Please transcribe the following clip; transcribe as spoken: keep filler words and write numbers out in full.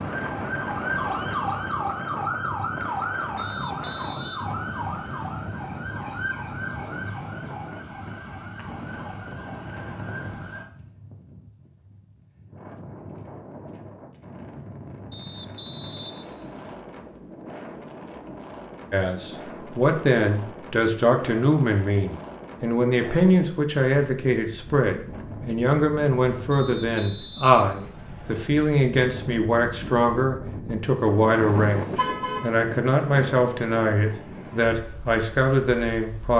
Yes. What then does Doctor Newman mean? And when the opinions which I advocated spread, and younger men went further than I, the feeling against me waxed stronger and took a wider range, and I could not myself deny it, that I scouted the name